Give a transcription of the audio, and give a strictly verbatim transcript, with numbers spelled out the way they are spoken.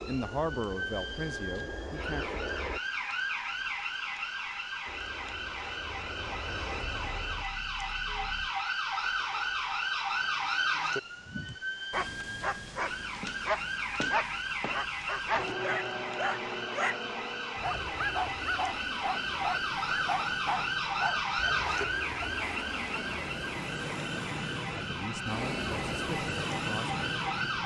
In the harbor of Valpresio, he captured it. At the least knowledge of suspicion.